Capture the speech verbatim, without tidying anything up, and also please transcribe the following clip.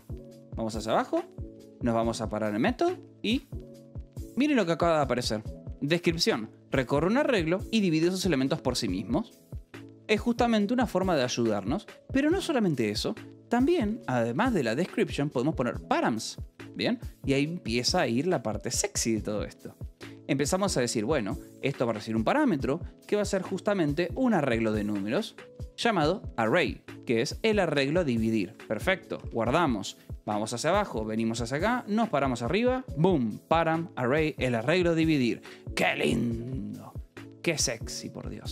Vamos hacia abajo. Nos vamos a parar en Method y miren lo que acaba de aparecer. Descripción. Recorre un arreglo y divide esos elementos por sí mismos. Es justamente una forma de ayudarnos, pero no solamente eso. También, además de la description, podemos poner params. ¿Bien? Y ahí empieza a ir la parte sexy de todo esto. Empezamos a decir, bueno, esto va a recibir un parámetro que va a ser justamente un arreglo de números llamado array, que es el arreglo a dividir. Perfecto, guardamos. Vamos hacia abajo, venimos hacia acá, nos paramos arriba, boom, param, array, el arreglo a dividir. ¡Qué lindo! ¡Qué sexy, por Dios!